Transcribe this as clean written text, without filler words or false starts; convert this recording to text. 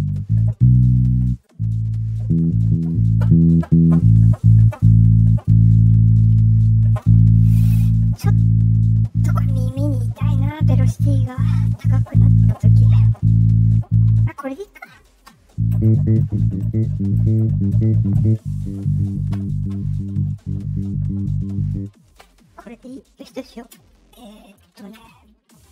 ちょっと耳に痛いな、ベロシティが高くなった時。あ、これでいいか。これでいい。よし、どうしよう。